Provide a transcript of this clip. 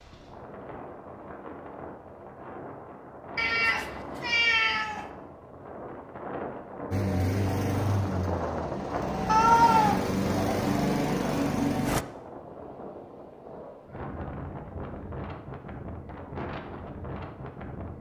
(no speech)